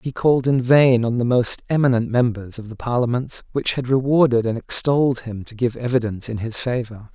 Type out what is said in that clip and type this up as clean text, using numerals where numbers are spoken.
He called in vain on the most eminent members of the Parliaments which had rewarded and extolled him to give evidence in his favour.